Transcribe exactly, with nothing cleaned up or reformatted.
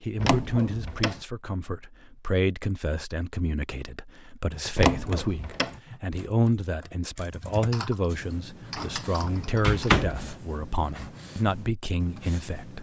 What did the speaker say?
He importuned his priests for comfort, prayed, confessed, and communicated, but his faith was weak, and he owned that, in spite of all his devotions, the strong terrors of death were upon him. He could not be king in effect.